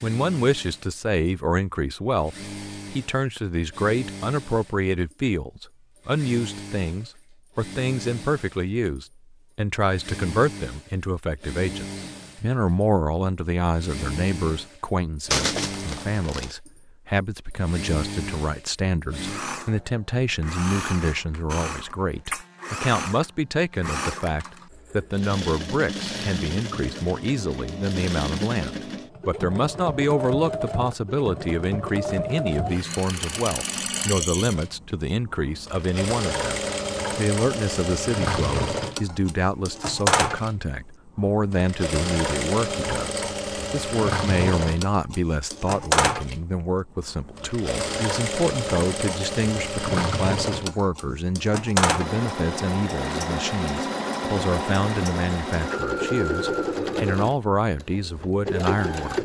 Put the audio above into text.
When one wishes to save or increase wealth, he turns to these great unappropriated fields, unused things, or things imperfectly used, and tries to convert them into effective agents. Men are moral under the eyes of their neighbors, acquaintances, and families. Habits become adjusted to right standards, and the temptations in new conditions are always great. Account must be taken of the fact that the number of bricks can be increased more easily than the amount of land. But there must not be overlooked the possibility of increase in any of these forms of wealth, nor the limits to the increase of any one of them. The alertness of the city dweller is due doubtless to social contact more than to the immediate work he does. This work may or may not be less thought-awakening than work with simple tools. It is important, though, to distinguish between classes of workers in judging of the benefits and evils of machines. Are found in the manufacture of shoes and in all varieties of wood and ironwork.